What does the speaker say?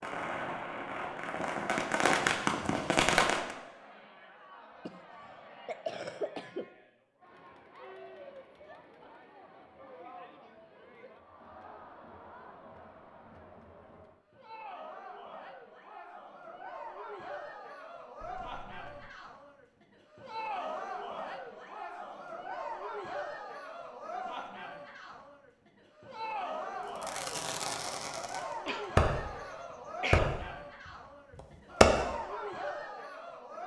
(no speech)